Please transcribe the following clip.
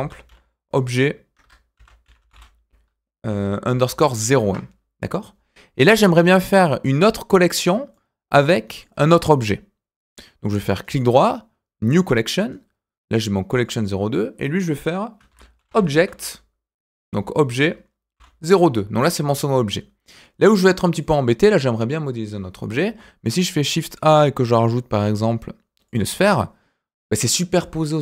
exemple, objet underscore 01. D'accord? Et là, j'aimerais bien faire une autre collection avec un autre objet. Donc, je vais faire clic droit, New Collection. Là, j'ai mon Collection 02. Et lui, je vais faire Object. Donc, objet 02. Donc là, c'est mon second objet. Là où je vais être un petit peu embêté, là, j'aimerais bien modéliser un autre objet. Mais si je fais Shift A et que je rajoute, par exemple, une sphère, bah, c'est superposé